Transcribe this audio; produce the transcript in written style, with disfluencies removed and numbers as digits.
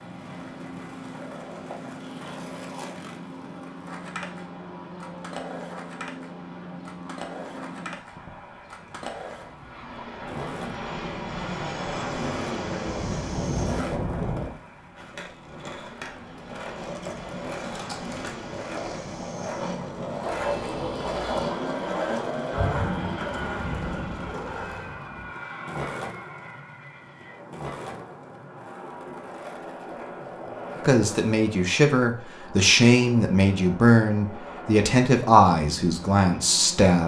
That made you shiver, the shame that made you burn, the attentive eyes whose glance stabbed